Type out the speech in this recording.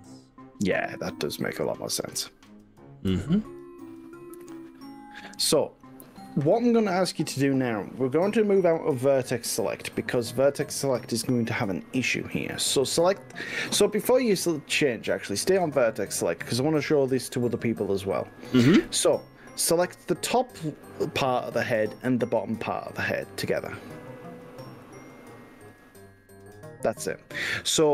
Yeah, that does make a lot more sense. So, what I'm going to ask you to do now, we're going to move out of Vertex Select because Vertex Select is going to have an issue here. So before you change, actually, stay on Vertex Select because I want to show this to other people as well. So, select the top part of the head and the bottom part of the head together. That's it. So